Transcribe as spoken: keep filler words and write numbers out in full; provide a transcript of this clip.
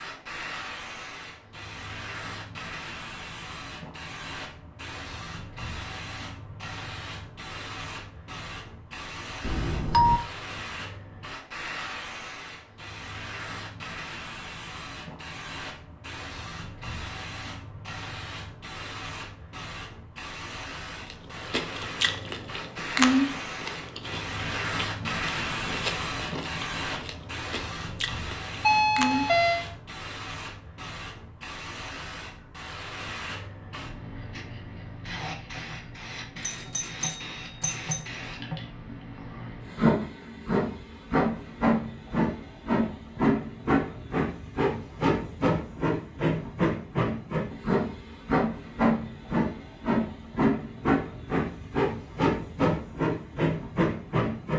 (no speech)